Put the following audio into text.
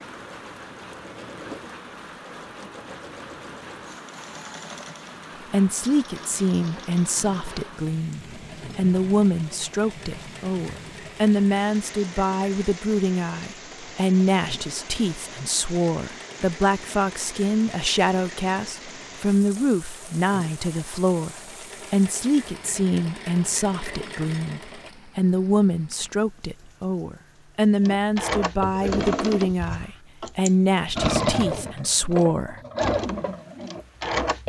And sleek it seemed, and soft it gleamed, and the woman stroked it o'er, and the man stood by with a brooding eye, and gnashed his teeth and swore. The black fox skin a shadow cast from the roof nigh to the floor, and sleek it seemed, and soft it gleamed, and the woman stroked it o'er, and the man stood by with a brooding eye, and gnashed his teeth and swore.